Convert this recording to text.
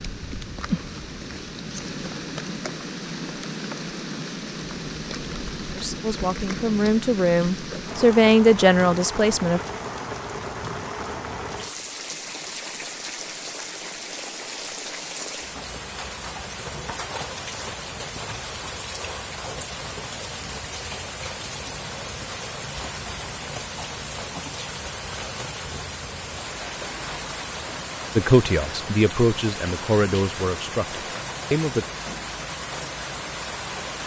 Nurse was walking from room to room, surveying the general displacement of the courtyards, the approaches, and the corridors were obstructed. The aim of the